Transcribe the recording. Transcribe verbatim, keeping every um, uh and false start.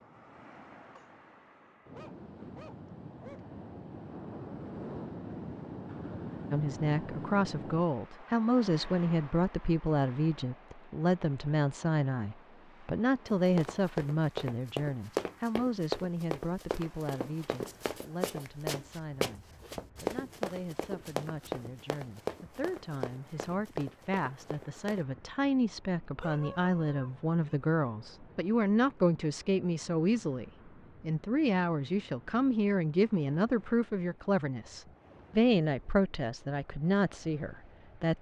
On his neck a cross of gold, how Moses, when he had brought the people out of Egypt, led them to Mount Sinai, but not till they had suffered much in their journey. How Moses, when he had brought the people out of Egypt, led them to Mount Sinai, but not till they had suffered much in their journey. The third time his heart beat fast at the sight of a tiny speck upon the eyelid of one of the girls. But you are not going to escape me so easily. In three hours you shall come here and give me another proof of your cleverness. Vain I protest that I could not see her. That